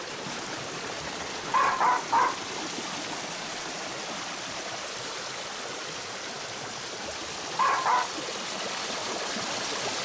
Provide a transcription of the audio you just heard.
(no speech)